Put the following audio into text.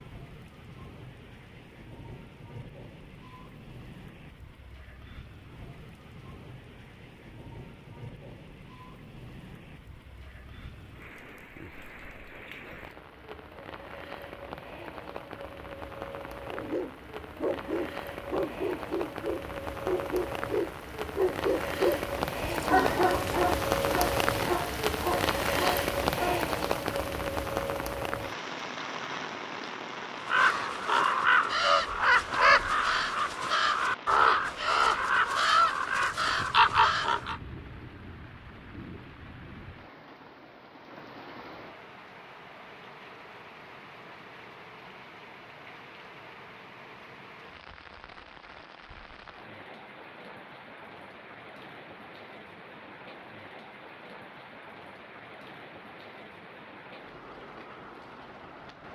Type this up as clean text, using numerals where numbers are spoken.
(no speech)